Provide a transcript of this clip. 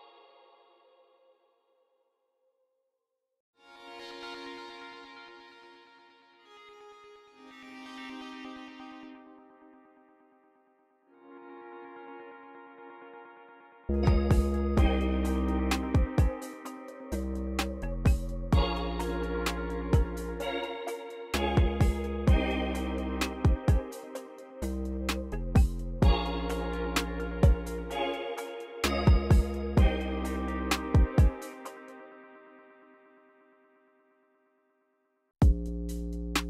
(no speech)